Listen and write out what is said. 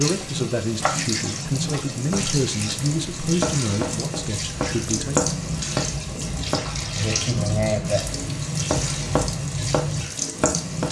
Directors of that institution consulted many persons who were supposed to know what steps should be taken.